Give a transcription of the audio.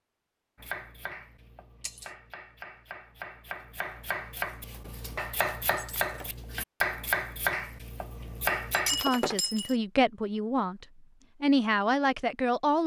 Conscious until you get what you want. Anyhow, I like that girl all